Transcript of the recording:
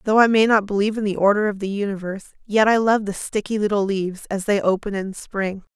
Though I may not believe in the order of the universe, yet I love the sticky little leaves as they open in spring.